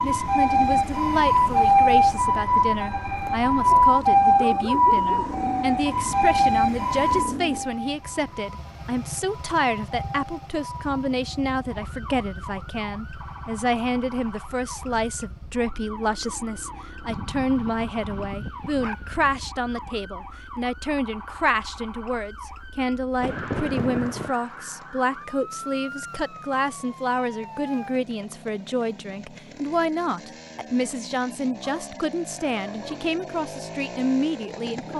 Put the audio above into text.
Miss Clinton was delightfully gracious about the dinner. I almost called it the debut dinner. And the expression on the judge's face when he accepted. I'm so tired of that apple toast combination now that I forget it if I can. As I handed him the first slice of drippy lusciousness, I turned my head away. Boone crashed on the table, and I turned and crashed into words. Candlelight, pretty women's frocks, black coat sleeves, cut glass and flowers are good ingredients for a joy drink, and why not? Mrs. Johnson just couldn't stand, and she came across the street immediately and called